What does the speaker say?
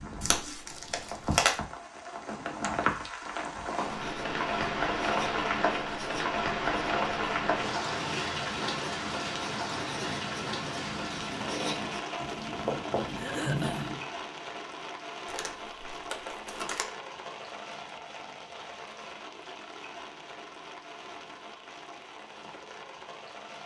(no speech)